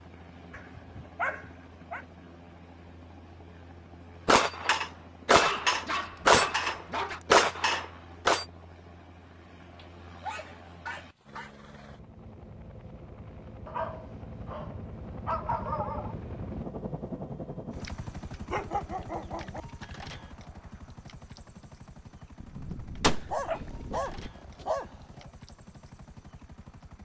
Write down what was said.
(no speech)